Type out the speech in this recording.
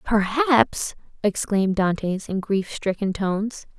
"Perhaps!" exclaimed Dantes in grief-stricken tones.